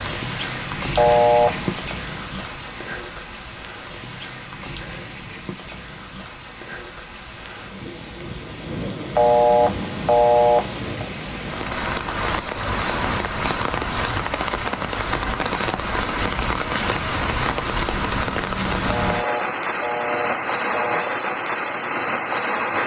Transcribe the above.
(no speech)